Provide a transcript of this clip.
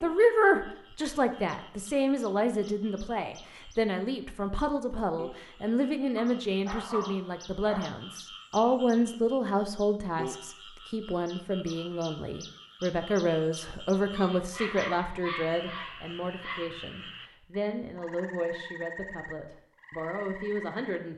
the river! Just like that, the same as Eliza did in the play. Then I leaped from puddle to puddle, and Living and Emma Jane pursued me like the bloodhounds. All one's little household tasks keep one from being lonely. Rebecca rose, overcome with secret laughter, dread, and mortification. Then, in a low voice, she read the couplet. Borrow if he was 130.